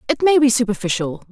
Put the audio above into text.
It may be superficial,